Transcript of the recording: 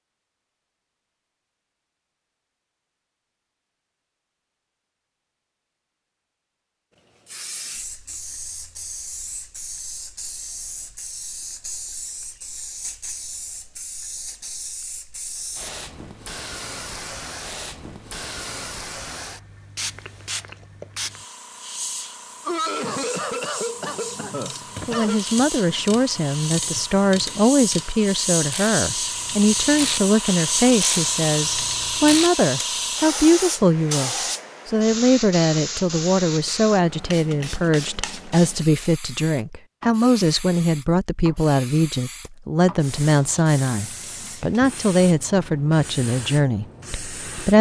But when his mother assures him that the stars always appear so to her, and he turns to look in her face, he says, "Why, Mother, how beautiful you look." So they labored at it till the water was so agitated and purged as to be fit to drink. How Moses, when he had brought the people out of Egypt, led them to Mount Sinai, but not till they had suffered much in their journey.